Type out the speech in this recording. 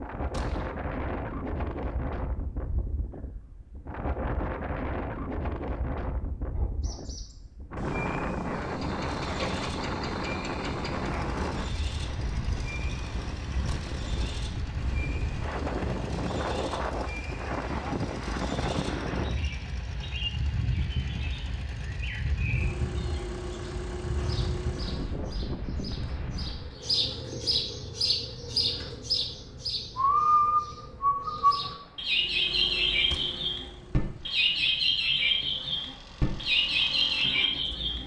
(no speech)